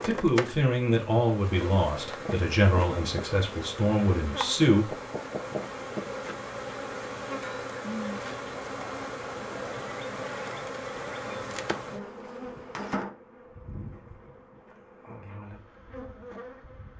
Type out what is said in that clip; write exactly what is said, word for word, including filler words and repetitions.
Tipu, fearing that all would be lost, that a general and successful storm would ensue,